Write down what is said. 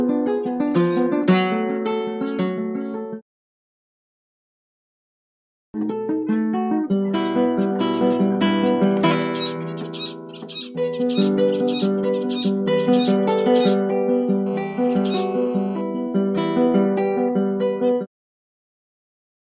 (no speech)